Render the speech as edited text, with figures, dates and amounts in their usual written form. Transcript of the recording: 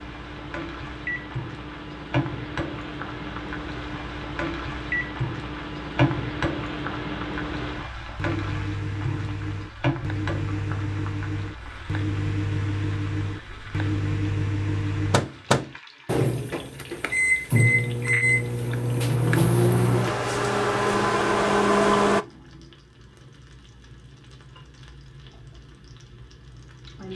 (no speech)